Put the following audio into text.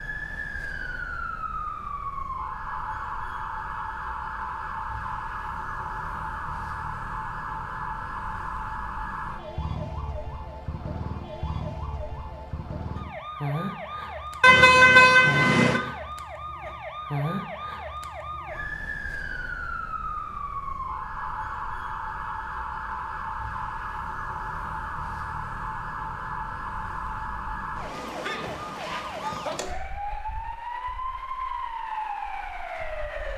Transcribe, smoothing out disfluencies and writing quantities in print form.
(no speech)